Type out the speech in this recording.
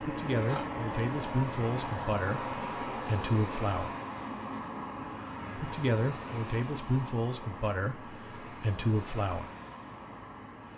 Put together 4 tablespoonfuls of butter and 2 of flour. Put together 4 tablespoonfuls of butter and 2 of flour.